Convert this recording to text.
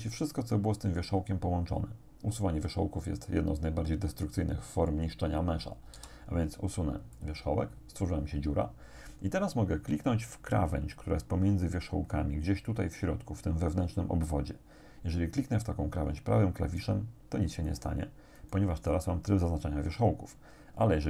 wszystko, co było z tym wierzchołkiem połączone. Usuwanie wierzchołków jest jedną z najbardziej destrukcyjnych form niszczenia mesza. A więc usunę wierzchołek, stworzyła mi się dziura i teraz mogę kliknąć w krawędź, która jest pomiędzy wierzchołkami, gdzieś tutaj w środku, w tym wewnętrznym obwodzie. Jeżeli kliknę w taką krawędź prawym klawiszem, to nic się nie stanie, ponieważ teraz mam tryb zaznaczania wierzchołków. Ale jeżeli